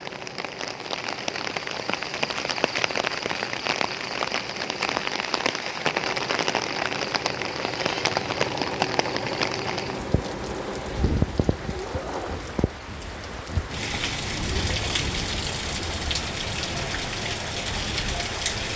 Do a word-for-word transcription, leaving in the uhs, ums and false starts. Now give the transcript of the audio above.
(no speech)